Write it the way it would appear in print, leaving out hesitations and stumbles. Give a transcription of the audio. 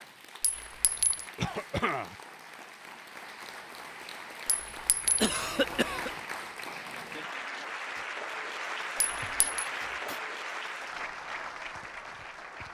(no speech)